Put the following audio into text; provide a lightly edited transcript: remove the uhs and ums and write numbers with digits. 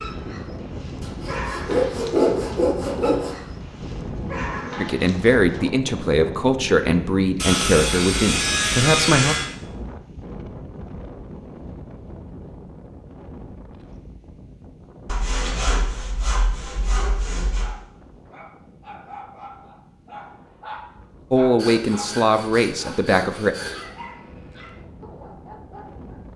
And varied the interplay of culture and breed and character within. Perhaps my help. Whole awakened Slav race at the back of her.